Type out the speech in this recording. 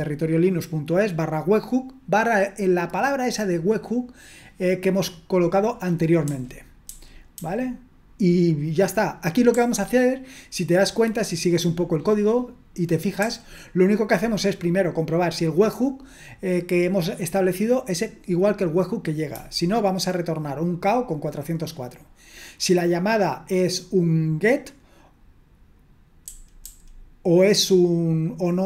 territoriolinux.es/webhook, en la palabra esa de webhook que hemos colocado anteriormente, ¿vale? Y ya está. Aquí lo que vamos a hacer, si te das cuenta, si sigues un poco el código y te fijas, lo único que hacemos es primero comprobar si el webhook que hemos establecido es igual que el webhook que llega. Si no, vamos a retornar un CAO con 404. Si la llamada es un GET o es un o no